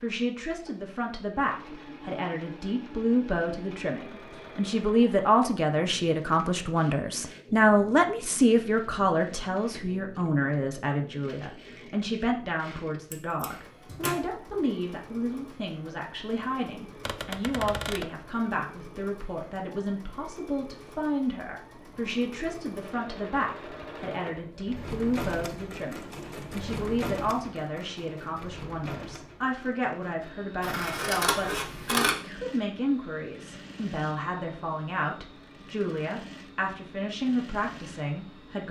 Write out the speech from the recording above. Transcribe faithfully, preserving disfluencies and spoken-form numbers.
for she had twisted the front to the back, had added a deep blue bow to the trimming, and she believed that altogether she had accomplished wonders. "Now let me see if your collar tells who your owner is," added Julia, and she bent down towards the dog. "And I don't believe that little thing was actually hiding, and you all three have come back with the report that it was impossible to find her, for she had twisted the front to the back, had added a deep blue bow to the trimming, and she believed that altogether she had accomplished wonders. I forget what I've heard about it myself, but I could make inquiries." Belle had their falling out. Julia, after finishing her practicing,